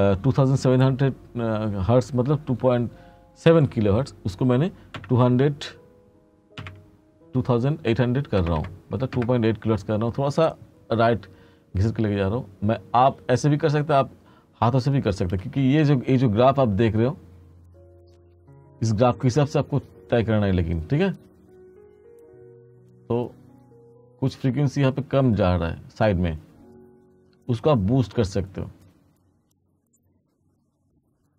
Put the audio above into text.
2700 hertz मतलब 2.7 kilo hertz, उसको मैंने 2800 कर रहा हूँ, मतलब 2.8 किलो हर्ट्स कर रहा हूँ। थोड़ा सा राइट घिसट के लेके जा रहा हूँ मैं। आप ऐसे भी कर सकते हैं, आप हाथों से भी कर सकते हैं, क्योंकि ये जो ग्राफ आप देख रहे हो, इस ग्राफ के हिसाब से आपको तय करना है। लेकिन ठीक है, तो कुछ फ्रीक्वेंसी यहाँ पे कम जा रहा है साइड में, उसको आप बूस्ट कर सकते हो।